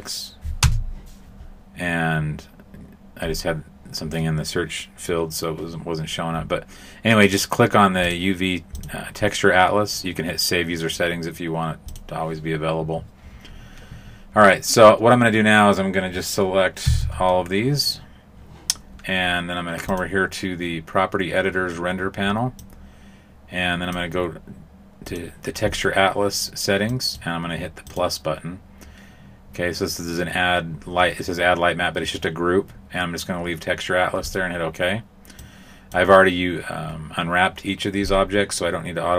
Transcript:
and I just had something in the search field, so it wasn't showing up. But anyway, just click on the UV texture atlas. You can hit save user settings if you want it to always be available. Alright, so what I'm going to do now is I'm going to just select all of these, and then I'm going to come over here to the property editors render panel, and then I'm going to go to the texture atlas settings, and I'm going to hit the plus button. Okay, so this is an add light. It says add light map, but it's just a group, and I'm just going to leave texture atlas there and hit OK. I've already unwrapped each of these objects, so I don't need to